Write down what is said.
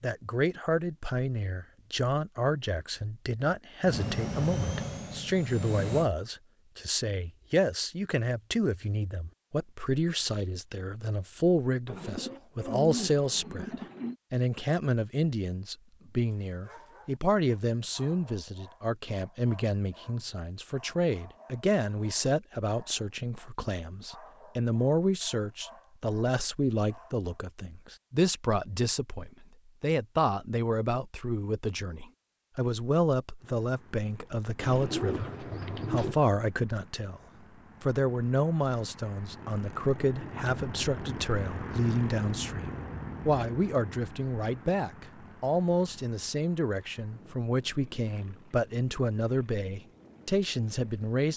That great–hearted pioneer, John R. Jackson, did not hesitate a moment, stranger though I was, to say, "Yes, you can have 2 if you need them." What prettier sight is there than a full–rigged vessel, with all sails spread? An encampment of Indians being near, a party of them soon visited our camp and began making signs for trade. Again we set about searching for clams, and the more we searched the less we liked the look of things. This brought disappointment. They had thought they were about through with the journey. I was well up the left bank of the Cowlitz River. How far I could not tell, for there were no milestones on the crooked, half-obstructed trail leading downstream. Why, we are drifting right back, almost in the same direction from which we came, but into another bay. Stations had been raised